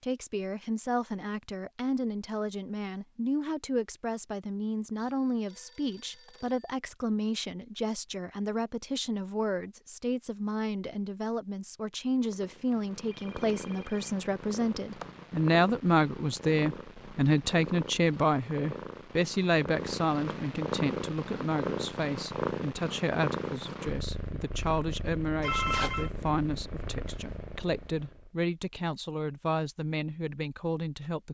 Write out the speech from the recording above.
Shakespeare, himself an actor and an intelligent man, knew how to express by the means not only of speech, but of exclamation, gesture, and the repetition of words, states of mind and developments or changes of feeling taking place in the persons represented. And now that Margaret was there, and had taken a chair by her, Bessie lay back silent and content to look at Margaret's face and touch her articles of dress with the childish admiration of their fineness of texture. Collected, ready to counsel or advise the men who had been called in to help the